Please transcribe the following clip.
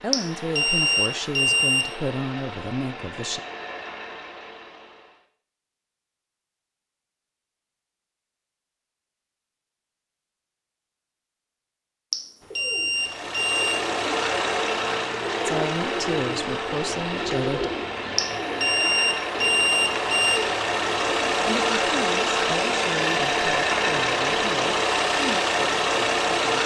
Ellen threw the pinafore she was going to put on over the neck of the sheep. Silent tears were coursing each other down.